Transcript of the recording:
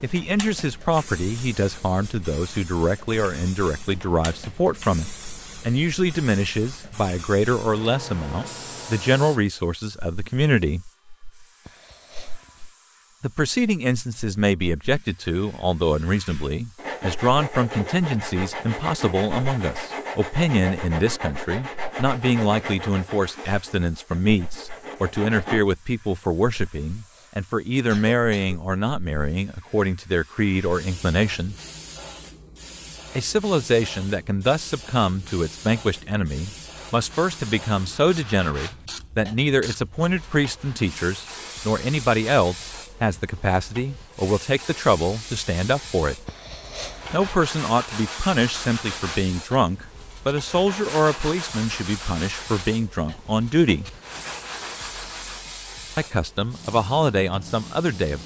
If he injures his property, he does harm to those who directly or indirectly derive support from it, and usually diminishes, by a greater or less amount, the general resources of the community. The preceding instances may be objected to, although unreasonably, as drawn from contingencies impossible among us. Opinion in this country, not being likely to enforce abstinence from meats, or to interfere with people for worshiping, and for either marrying or not marrying according to their creed or inclination. A civilization that can thus succumb to its vanquished enemy must first have become so degenerate that neither its appointed priests and teachers, nor anybody else, has the capacity or will take the trouble to stand up for it. No person ought to be punished simply for being drunk, but a soldier or a policeman should be punished for being drunk on duty. By custom of a holiday on some other day of